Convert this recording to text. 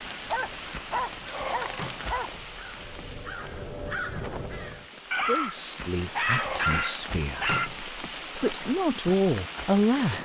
Ghostly atmosphere, but not all, alas.